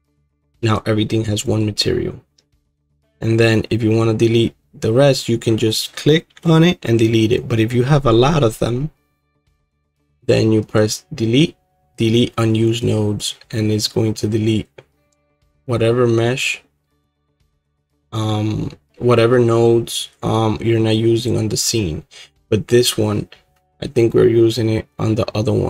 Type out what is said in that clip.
Now everything has one material. And then if you want to delete the rest, you can just click on it and delete it. But if you have a lot of them, then you press delete unused nodes, and it's going to delete whatever mesh, whatever nodes you're not using on the scene. But this one, I think we're using it on the other one.